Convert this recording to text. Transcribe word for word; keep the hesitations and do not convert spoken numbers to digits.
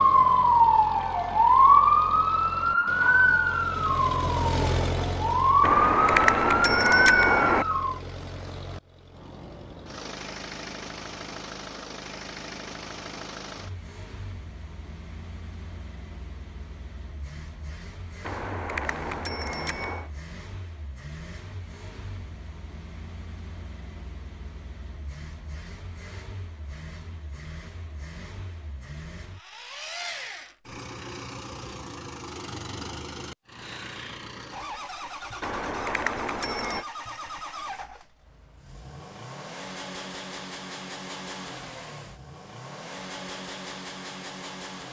(no speech)